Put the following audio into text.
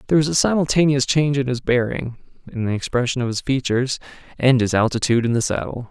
There was a simultaneous change in his bearing, in the expression of his features, and his altitude in the saddle.